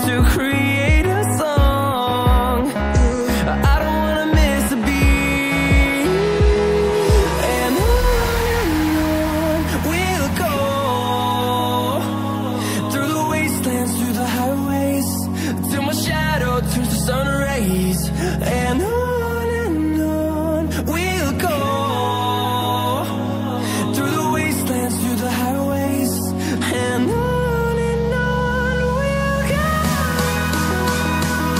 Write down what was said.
to create a song. I don't wanna miss a beat. And on we'll go, through the wastelands, through the highways, till my shadow turns to sun rays. And on we'll go, through the wastelands, through the highways, and on we'll go.